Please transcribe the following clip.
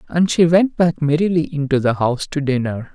and she went back merrily into the house to dinner.